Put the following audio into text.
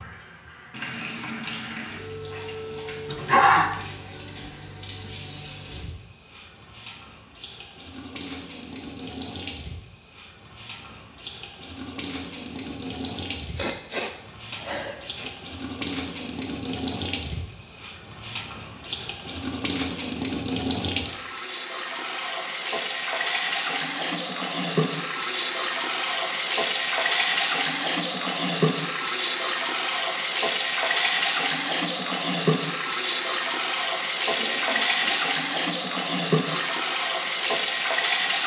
(no speech)